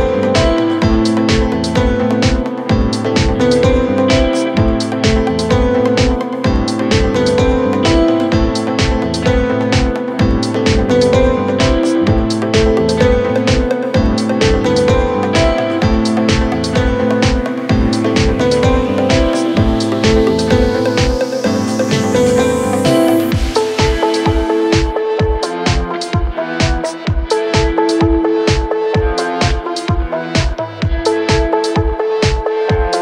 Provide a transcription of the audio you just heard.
(no speech)